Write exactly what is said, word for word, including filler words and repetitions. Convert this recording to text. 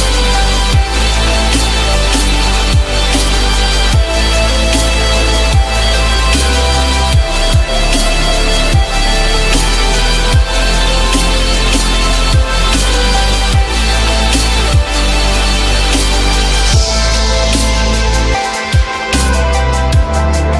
(no speech)